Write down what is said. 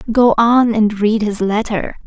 Go on and read his letter.